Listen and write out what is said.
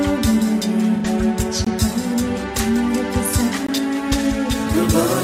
(no speech)